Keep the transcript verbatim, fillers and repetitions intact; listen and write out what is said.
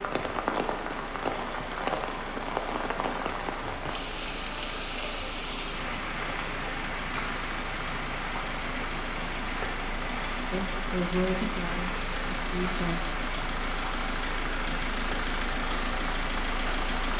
It's the word of life to keep us.